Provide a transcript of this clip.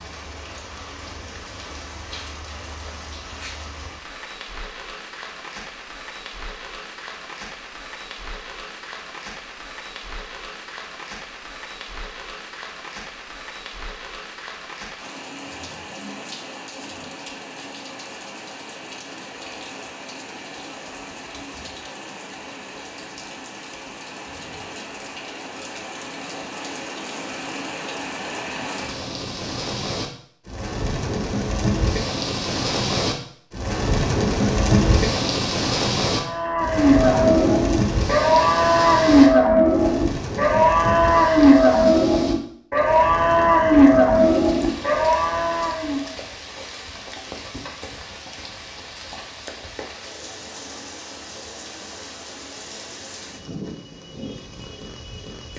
(no speech)